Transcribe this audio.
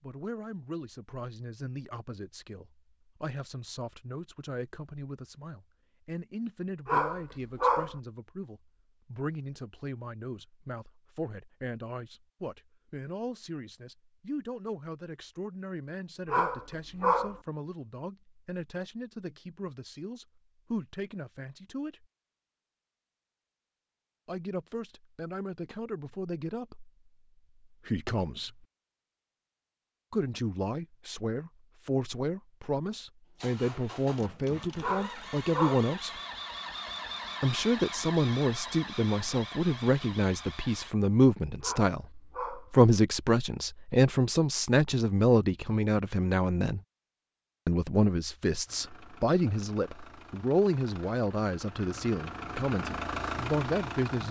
But where I'm really surprised is in the opposite skill. I have some soft notes which I accompany with a smile, an infinite variety of expressions of approval, bringing into play my nose, mouth, forehead, and eyes. What, in all seriousness, you don't know how that extraordinary man set about detaching himself from a little dog and attaching it to the keeper of the seals, who'd taken a fancy to it? I get up first, and I'm at the counter before they get up. He comes. Couldn't you lie, swear, forswear, promise, and then perform or fail to perform, like everyone else? I'm sure that someone more astute than myself would have recognized the piece from the movement and style, from his expressions, and from some snatches of melody coming out of him now and then. And with one of his fists, biting his lip, rolling his wild eyes up to the ceiling, commenting, "But that bit is